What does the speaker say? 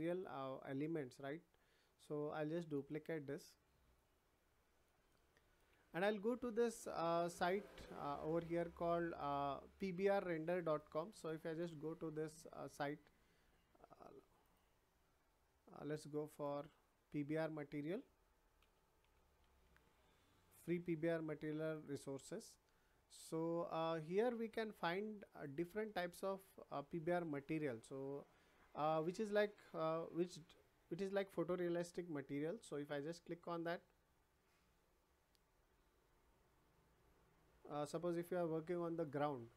real elements, right? So I'll just duplicate this and I'll go to this site over here called pbrrender.com. So if I just go to this site, let's go for PBR material, free PBR material resources. So here we can find different types of PBR material. So which is like photorealistic material. So if I just click on that, suppose if you are working on the ground,